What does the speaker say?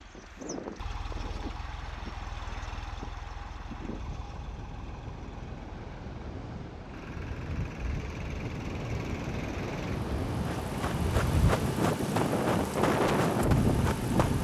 (no speech)